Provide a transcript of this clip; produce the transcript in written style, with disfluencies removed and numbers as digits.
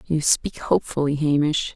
You speak hopefully, Hamish.